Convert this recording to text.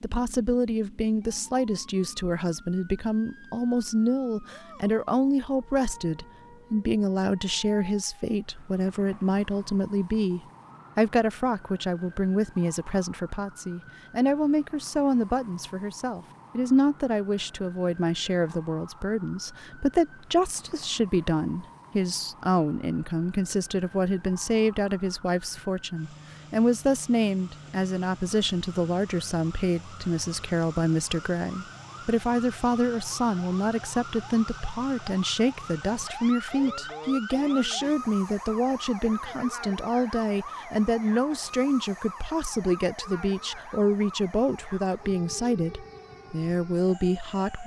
The possibility of being the slightest use to her husband had become almost nil, and her only hope rested in being allowed to share his fate, whatever it might ultimately be. I've got a frock which I will bring with me as a present for Potsy, and I will make her sew on the buttons for herself. It is not that I wish to avoid my share of the world's burdens, but that justice should be done. His own income consisted of what had been saved out of his wife's fortune, and was thus named as in opposition to the larger sum paid to Mrs. Carroll by Mr. Gray. But if either father or son will not accept it, then depart and shake the dust from your feet. He again assured me that the watch had been constant all day, and that no stranger could possibly get to the beach or reach a boat without being sighted. There will be hot